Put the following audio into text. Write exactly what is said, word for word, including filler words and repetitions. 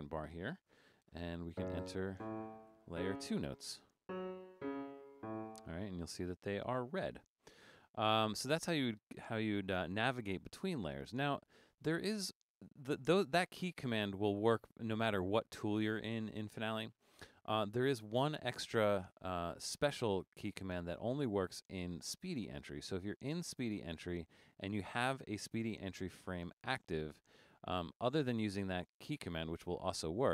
bar here, and we can enter layer two notes. All right, and you'll see that they are red. Um, so that's how you how you'd uh, navigate between layers. Now, there is the th that key command will work no matter what tool you're in in Finale. Uh, there is one extra uh, special key command that only works in Speedy Entry. So if you're in Speedy Entry and you have a Speedy Entry frame active, um, other than using that key command, which will also work,